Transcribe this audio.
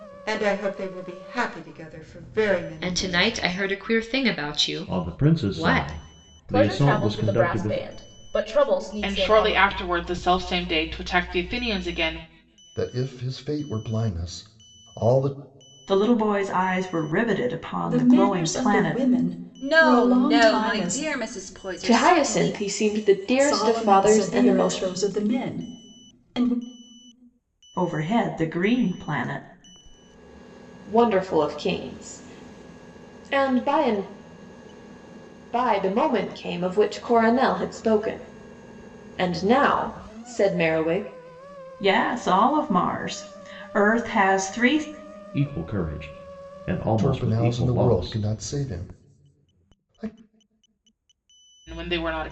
And I hope they will be happy together for very many years. And tonight I heard a queer thing about you. On the prince's side. Pleasure travels with the brass band, but trouble sneaks in. And shortly afterward, the selfsame day, to attack the Athenians again. That if his fate were blindness, all the little boy's eyes were riveted upon the glowing planet. No, my dear Mrs. Poyser. To Hyacinth, he seemed the dearest of fathers and the most rose of the men. And overhead, the green planet. Wonderful of kings. And by the moment came of which Coronel had spoken. And now, said Merriwig. Yes, all of Mars. Earth has 3 equal courage, and almost with equal in the world could not save him. When they were not